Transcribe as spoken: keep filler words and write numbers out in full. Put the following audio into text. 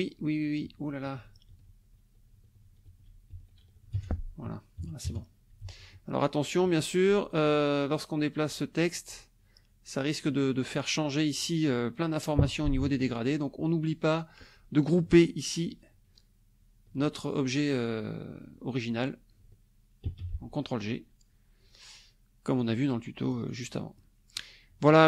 Oui, oui, oui, oui. Oh là là. Voilà, voilà c'est bon. Alors attention, bien sûr, euh, lorsqu'on déplace ce texte, ça risque de, de faire changer ici euh, plein d'informations au niveau des dégradés. Donc on n'oublie pas de grouper ici notre objet euh, original en contrôle G, comme on a vu dans le tuto euh, juste avant. Voilà.